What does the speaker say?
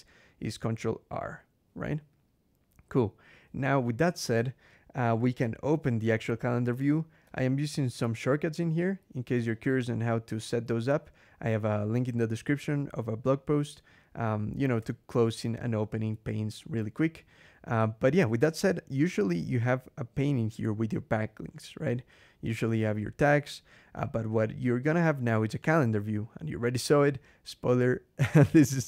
is Control R, right? Cool. Now with that said, we can open the actual calendar view. I am using some shortcuts in here in case you're curious on how to set those up. I have a link in the description of a blog post, you know, to closing and opening panes really quick. But yeah, with that said, usually you have a pane in here with your backlinks, right? Usually you have your tags, but what you're gonna have now is a calendar view, and you already saw it. Spoiler, this is